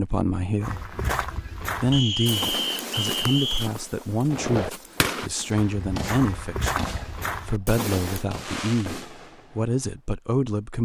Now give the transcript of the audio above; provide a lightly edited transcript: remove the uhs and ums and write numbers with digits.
upon my heel. Then indeed has it come to pass that one truth is stranger than any fiction. For Bedloe without the E, what is it but Odelib